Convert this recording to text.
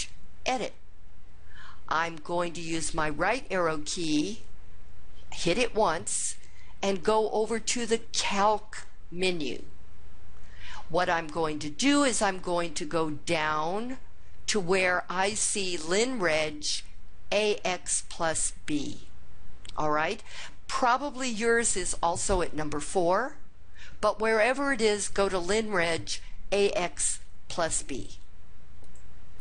edit. I'm going to use my right arrow key, hit it once, and go over to the Calc menu. What I'm going to do is I'm going to go down to where I see LinReg AX plus B. Alright? Probably yours is also at number 4, but wherever it is, go to LinReg AX plus B.